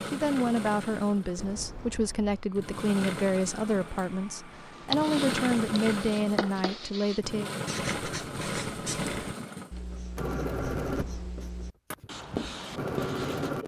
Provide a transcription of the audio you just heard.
She then went about her own business, which was connected with the cleaning of various other apartments, and only returned at midday and at night to lay the table.